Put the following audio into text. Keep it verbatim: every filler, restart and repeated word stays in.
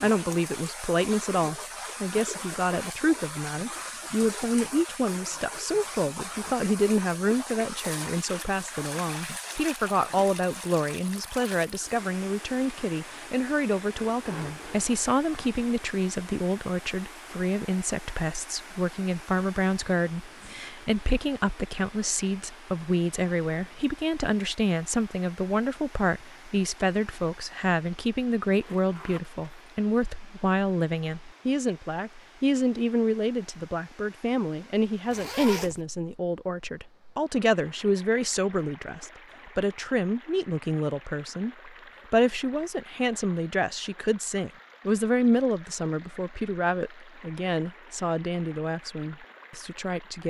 I don't believe it was politeness at all. I guess if you got at the truth of the matter, you would find that each one was stuffed so full that he thought he didn't have room for that chair, and so passed it along. Peter forgot all about Glory and his pleasure at discovering the returned kitty, and hurried over to welcome him. As he saw them keeping the trees of the old orchard free of insect pests, working in Farmer Brown's garden, and picking up the countless seeds of weeds everywhere, he began to understand something of the wonderful part these feathered folks have in keeping the great world beautiful and worth while living in. He isn't black. He isn't even related to the blackbird family, and he hasn't any business in the old orchard. Altogether, she was very soberly dressed, but a trim, neat-looking little person. But if she wasn't handsomely dressed, she could sing. It was the very middle of the summer before Peter Rabbit, again, saw Dandy the Waxwing to try to get